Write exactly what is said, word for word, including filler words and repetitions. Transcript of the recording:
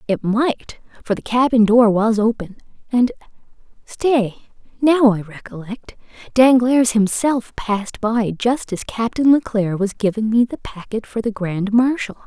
It might, for the cabin door was open, and, stay, now I recollect, Danglars himself passed by just as Captain Leclerc was giving me the packet for the Grand Marshal.